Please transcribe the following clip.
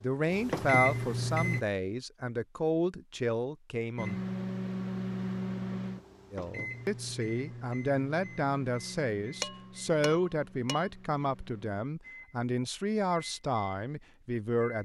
The rain fell for some days and a cold chill came on at sea and then let down their sails so that we might come up to them, and in 3 hours' time we were at